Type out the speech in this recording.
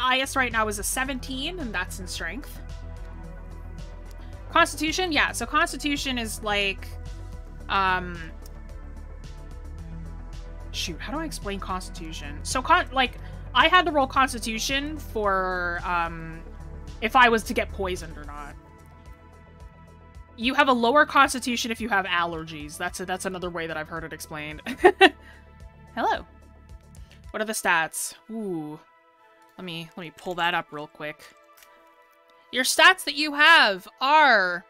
highest right now is a 17, and that's in strength. Constitution? Yeah, so Constitution is like... Shoot, how do I explain Constitution? So, like, I had to roll Constitution for, if I was to get poisoned or not. You have a lower Constitution if you have allergies. That's another way that I've heard it explained. Hello. What are the stats? Ooh. Let me pull that up real quick. Your stats that you have are